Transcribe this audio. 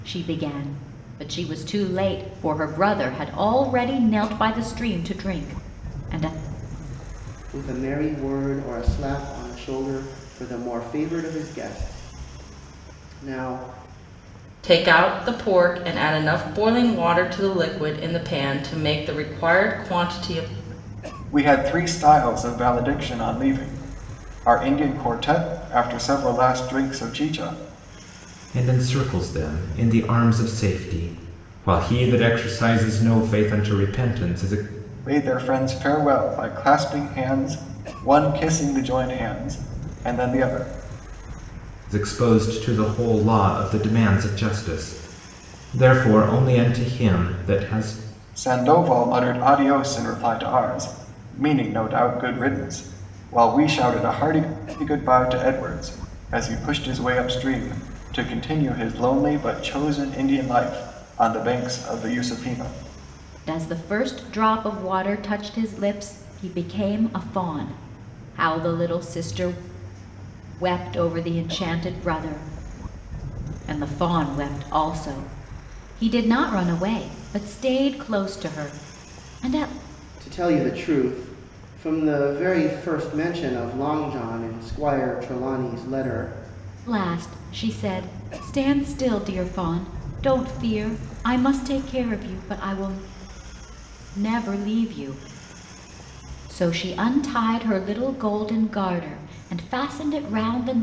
she began, but she was too late, for her brother had already knelt by the stream to drink, and with a merry word or a slap on the shoulder for the more favored of his guests. Now, take out the pork and add enough boiling water to the liquid in the pan to make the required quantity of... We had 3 styles of valediction on leaving. Our Indian quartet after several last drinks of chicha, and encircles them in the arms of safety, while he that exercises no faith unto repentance is bade their friends farewell by clasping hands, one kissing the joined hands, and then the other. Is exposed to the whole law of the demands of justice. Therefore only unto him that has... Sandoval muttered adios in reply to ours, meaning no doubt good riddance, while we shouted a hearty goodbye to Edwards as he pushed his way upstream to continue his lonely but chosen Indian life on the banks of the Usipina. As the first drop of water touched his lips, he became a fawn. How the little sister wept over the enchanted brother, and the fawn wept also. He did not run away, but stayed close to her, and to tell you the truth, from the very first mention of Long John in Squire Trelawney's letter, last she said, "Stand still, dear fawn. Don't fear. I must take care of you, but I will never leave you." So she untied her little golden garter and fastened it round the